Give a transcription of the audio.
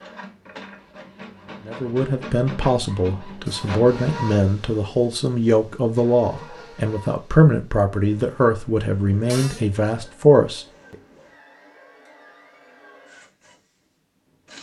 It never would have been possible to subordinate men to the wholesome yoke of the law, and without permanent property the earth would have remained a vast forest.